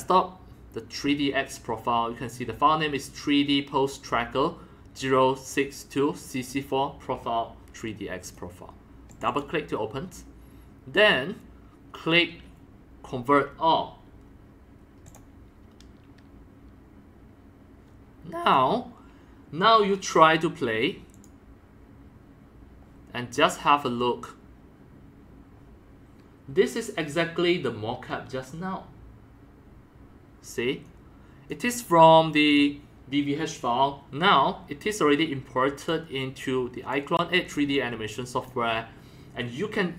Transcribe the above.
desktop, the 3DX profile, you can see the file name is 3D Post Tracker 062 CC4 profile 3DX profile. Double click to open. Then click Convert All. Now you try to play and just have a look. This is exactly the mockup just now. See? It is from the DVH file. Now it is already imported into the iClone 8 3D animation software, and you can